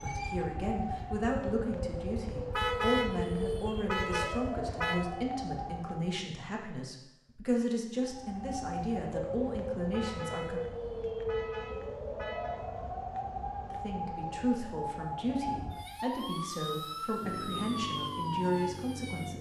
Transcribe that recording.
But here again, without looking to duty, all men have already the strongest and most intimate inclination to happiness, because it is just in this idea that all inclinations are thing to be truthful from duty, and to be so from apprehension of injurious consequences.